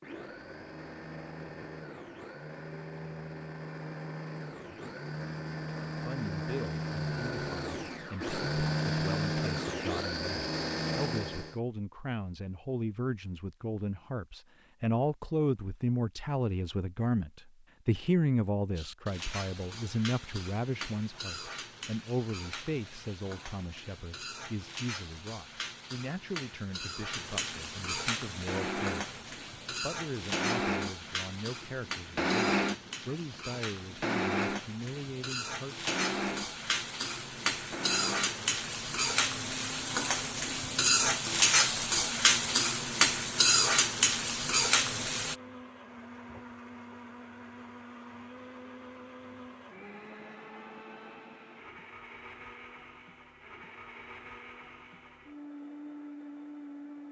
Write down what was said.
Bunyan build and dignified, and treated the dwelling place of God and man, elders with golden crowns, and holy virgins with golden harps, and all clothed with immortality as with a garment. The hearing of all this, cried Pliable, is enough to ravish one's heart. An overly faith, says old Thomas Shepard, is easily wrought. We naturally turn to Bishop Butler when we think of moral purity. Butler is an author who has drawn no characters of his own. Brodie's Diary was one of the most humiliating,